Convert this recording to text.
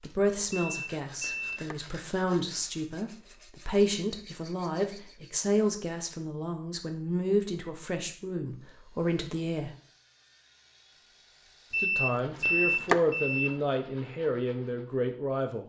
The breath smells of gas. There is profound stupor. The patient, if alive, exhales gas from the lungs when moved into a fresh room or into the air. Time, 3 or 4 of them unite in harrying their great rival.